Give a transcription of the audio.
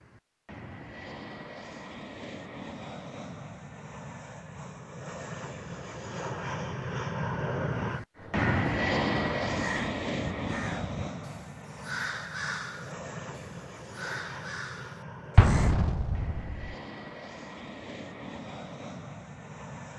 (no speech)